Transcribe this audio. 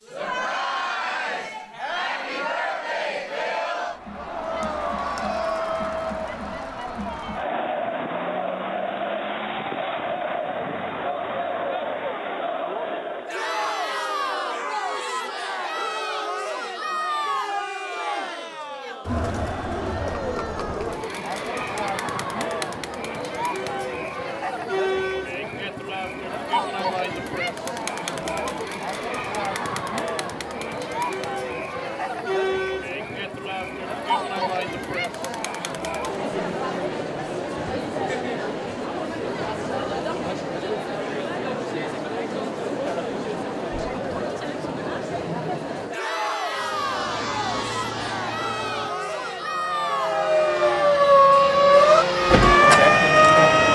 (no speech)